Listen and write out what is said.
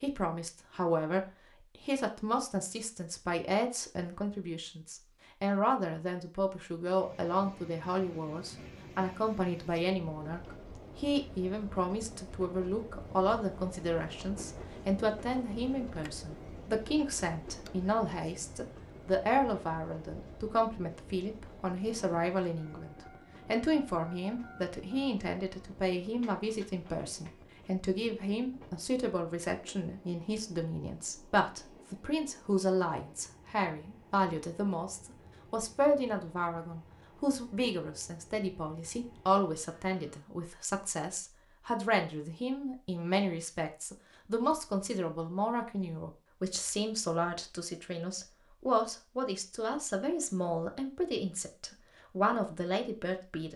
He promised, however, his utmost assistance by aids and contributions, and rather than the Pope should go alone to the Holy Wars, unaccompanied by any monarch, he even promised to overlook all other considerations and to attend him in person. The king sent, in all haste, the Earl of Arundel to compliment Philip on his arrival in England, and to inform him that he intended to pay him a visit in person, and to give him a suitable reception in his dominions. But the prince whose alliance Harry valued the most was Ferdinand of Aragon, whose vigorous and steady policy, always attended with success, had rendered him, in many respects, the most considerable monarch in Europe. Which seems so large to Citrinus, was what is to us a very small and pretty insect, one of the ladybird beetles.